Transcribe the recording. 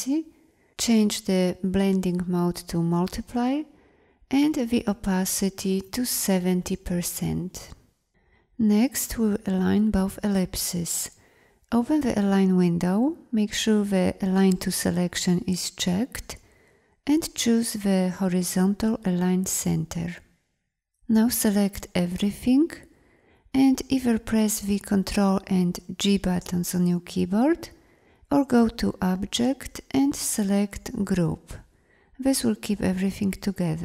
change the blending mode to multiply and the opacity to 70%. Next, we will align both ellipses. Open the Align window, make sure the Align to selection is checked, and choose the horizontal Align center. Now select everything and either press the Ctrl and G buttons on your keyboard or go to Object and select Group. This will keep everything together.